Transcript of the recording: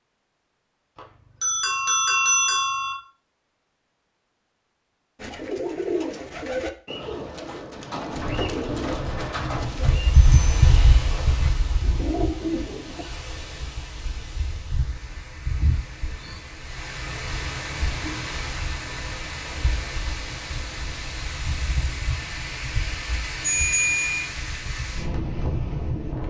(no speech)